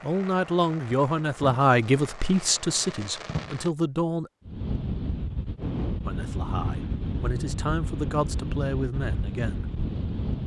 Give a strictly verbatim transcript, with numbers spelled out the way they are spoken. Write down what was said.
All night long Yoharneth Lahai giveth peace to cities, until the dawn Yoharneth Lahai, when it is time for the gods to play with men again.